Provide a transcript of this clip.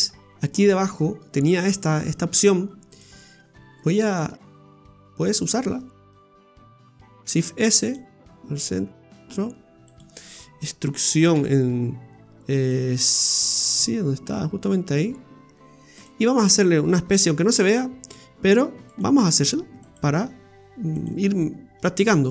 aquí debajo tenía esta opción. Puedes usarla. Shift S al centro. Instrucción en... sí, donde está, justamente ahí. Y vamos a hacerle una especie, aunque no se vea, pero vamos a hacerlo para ir practicando.